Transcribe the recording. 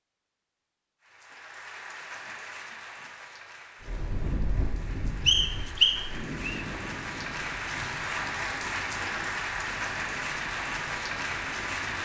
(no speech)